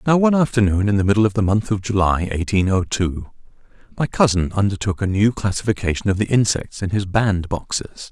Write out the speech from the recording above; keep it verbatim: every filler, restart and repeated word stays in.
Now one afternoon in the middle of the month of July eighteen oh two, my cousin undertook a new classification of the insects in his bandboxes.